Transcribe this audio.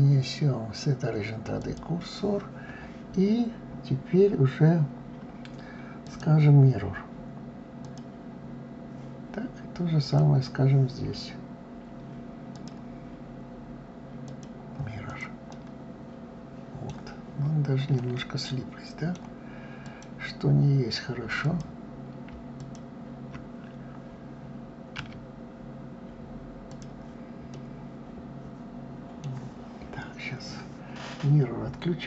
Внесем Set entrada курсор. И теперь уже скажем mirror. Так, то же самое скажем здесь. Mirror. Вот. Ну, даже немножко слиплись, да? Что не есть хорошо. Так, сейчас mirror отключим.